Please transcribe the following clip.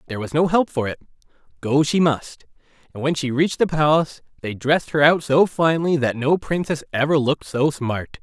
There was no help for it. Go she must. And when she reached the palace, they dressed her out so finely that no princess ever looked so smart.